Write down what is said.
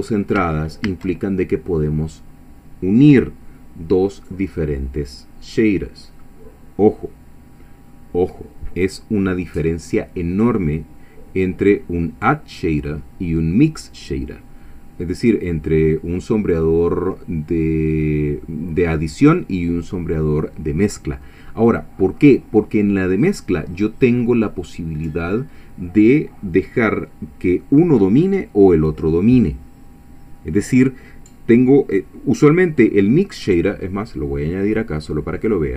entradas implican de que podemos unir dos diferentes shaders. Ojo, es una diferencia enorme entre un add shader y un mix shader. Es decir, entre un sombreador de adición y un sombreador de mezcla. Ahora, ¿por qué? Porque en la de mezcla yo tengo la posibilidad de dejar que uno domine o el otro domine. Es decir, tengo usualmente el mix shader, es más, lo voy a añadir acá solo para que lo vean.